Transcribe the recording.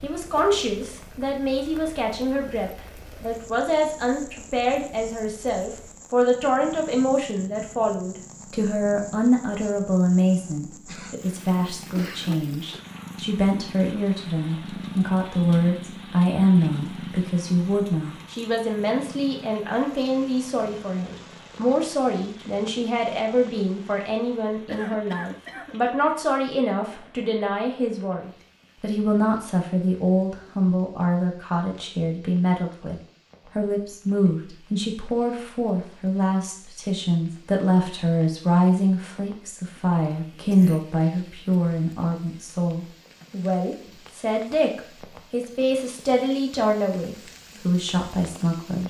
He was conscious that Maisie was catching her breath, but was as unprepared as herself for the torrent of emotion that followed. To her unutterable amazement, it was vastly changed. She bent her ear to them and caught the words, "I am not, because you would not." She was immensely and unfeignedly sorry for him, more sorry than she had ever been for anyone in her life, but not sorry enough to deny his warmth. But he will not suffer the old, humble Arler cottage here to be meddled with. Her lips moved, and she poured forth her last petitions that left her as rising flakes of fire kindled by her pure and ardent soul. "Well," said Dick, his face steadily turned away. "Who was shot by smugglers.